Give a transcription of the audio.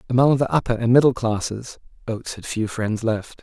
Among the upper and middle classes, Oates had few friends left.